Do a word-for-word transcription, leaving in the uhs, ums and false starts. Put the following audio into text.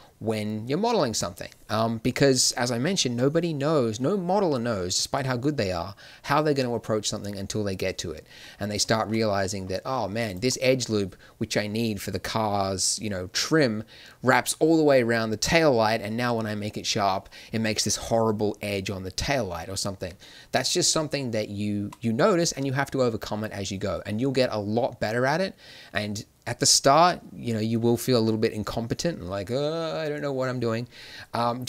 when you're modeling something. Um, because, as I mentioned, nobody knows, no modeler knows, despite how good they are, how they're going to approach something until they get to it. And they start realizing that, oh man, this edge loop, which I need for the car's, you know, trim, wraps all the way around the tail light, and now when I make it sharp, it makes this horrible edge on the tail light or something. That's just something that you, you notice, and you have to overcome it as you go. And you'll get a lot better at it. And at the start, you know, you will feel a little bit incompetent and like, oh, I don't know what I'm doing. Um,